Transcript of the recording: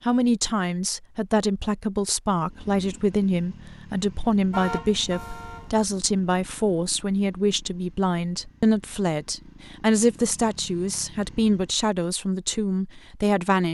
How many times had that implacable spark lighted within him and upon him by the bishop, dazzled him by force when he had wished to be blind, and had fled, and as if the statues had been but shadows from the tomb, they had vanished.